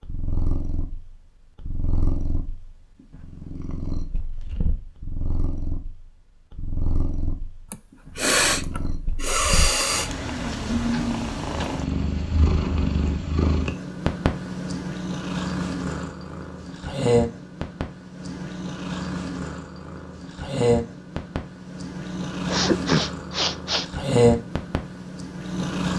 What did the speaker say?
(no speech)